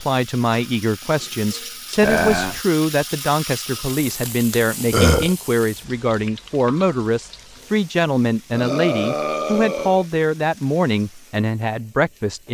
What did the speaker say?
reply to my eager questions, said it was true that the Doncaster police had been there making inquiries regarding 4 motorists, 3 gentlemen and a lady, who had called there that morning and had had breakfast